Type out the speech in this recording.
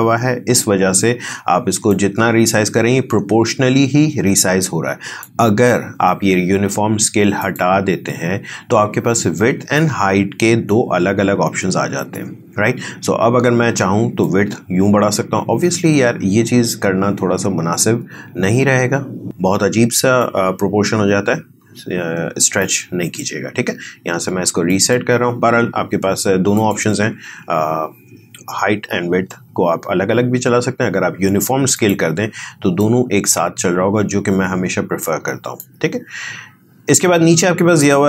हुआ है, इस वजह से आप इसको जितना रीसाइज करेंगे प्रोपोर्शनली ही रीसाइज हो रहा है। अगर आप ये यूनिफॉर्म स्केल हटा देते हैं तो आपके पास विड्थ एंड हाइट के दो अलग अलग ऑप्शंस आ जाते हैं, राइट। सो अब अगर मैं चाहूँ तो विड्थ यूँ बढ़ा सकता हूँ। ऑब्वियसली यार ये चीज़ करना थोड़ा सा मुनासिब नहीं रहेगा, बहुत अजीब सा प्रोपोर्शन हो जाता है, स्ट्रेच नहीं कीजिएगा, ठीक है। यहाँ से मैं इसको रीसेट कर रहा हूँ। बहरहाल आपके पास दोनों ऑप्शंस हैं, हाइट एंड विड्थ को आप अलग अलग भी चला सकते हैं। अगर आप यूनिफॉर्म स्केल कर दें तो दोनों एक साथ चल रहा होगा, जो कि मैं हमेशा प्रेफर करता हूँ, ठीक है। इसके बाद नीचे आपके पास दिया हुआ